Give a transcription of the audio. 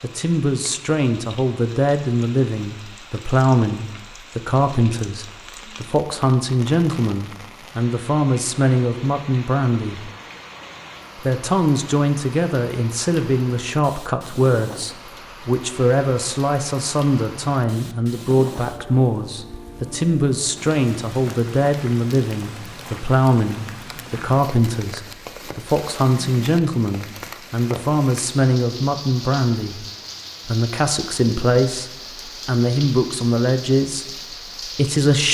The timbers strain to hold the dead and the living, the ploughmen, the carpenters, the fox-hunting gentlemen, and the farmers smelling of mutton brandy. Their tongues join together in syllabing the sharp-cut words, which forever slice asunder time and the broad-backed moors. The timbers strain to hold the dead and the living, the ploughmen, the carpenters, the fox-hunting gentlemen, and the farmers smelling of mutton brandy, and the cassocks in place, and the hymn books on the ledges. It is a